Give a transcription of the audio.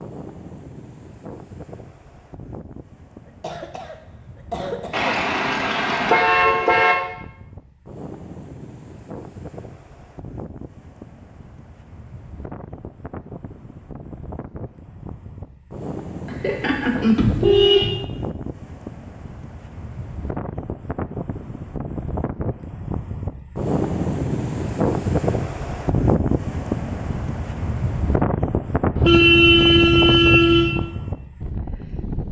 (no speech)